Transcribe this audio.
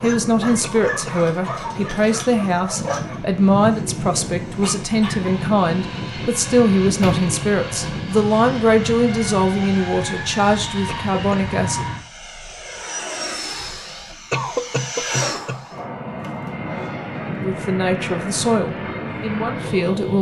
He was not in spirits, however. He praised their house, admired its prospect, was attentive and kind, but still he was not in spirits. The lime gradually dissolving in water charged with carbonic acid. With the nature of the soil. In one field it will